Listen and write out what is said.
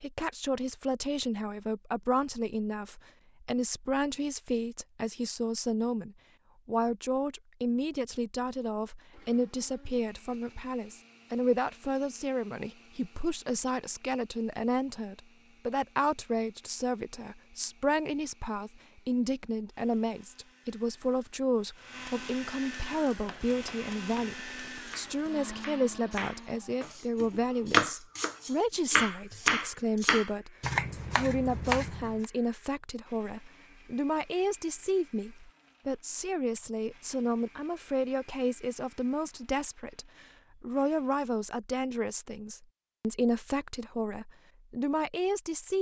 He cut short his flirtation, however, abruptly enough, and sprang to his feet as he saw Sir Norman, while George immediately darted off and disappeared from the palace. And without further ceremony he pushed aside the skeleton and entered. But that outraged servitor sprang in his path, indignant and amazed. It was full of jewels of incomparable beauty and value, strewn as carelessly about as if they were valueless. "Regicide!" exclaimed Gilbert, holding up both hands in affected horror. "Do my ears deceive me? But seriously, Sir Norman, I'm afraid your case is of the most desperate. Royal rivals are dangerous things." In affected horror. "Do my ears deceive